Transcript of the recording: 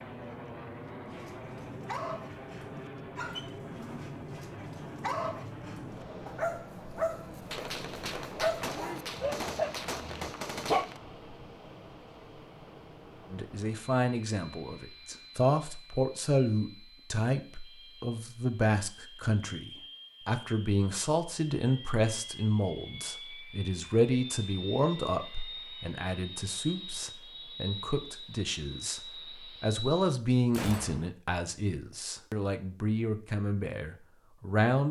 Is a fine example of it. Soft Port Salut type of the Basque country. After being salted and pressed in molds, it is ready to be warmed up and added to soups and cooked dishes, as well as being eaten as is. Like brie or camembert, round